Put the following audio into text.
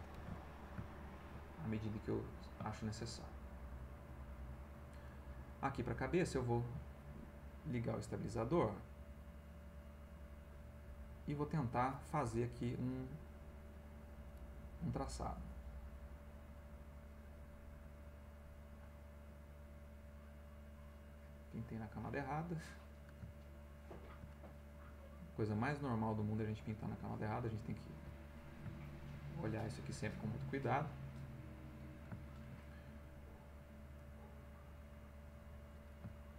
à medida que eu acho necessário. Aqui para a cabeça eu vou ligar o estabilizador e vou tentar fazer aqui um traçado. Pintei na camada errada. Coisa mais normal do mundo é a gente pintar na camada errada. A gente tem que olhar isso aqui sempre com muito cuidado.